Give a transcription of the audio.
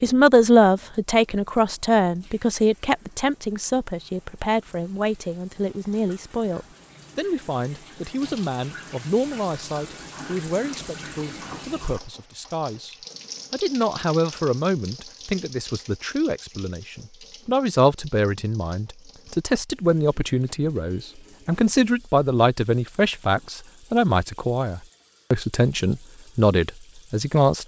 His mother's love had taken a cross turn, because he had kept the tempting supper she had prepared for him waiting until it was nearly spoilt. Then we find that he was a man of normal eyesight who was wearing spectacles for the purpose of disguise. I did not, however, for a moment think that this was the true explanation, but I resolved to bear it in mind, to test it when the opportunity arose, and consider it by the light of any fresh facts that I might acquire. Close attention nodded as he glanced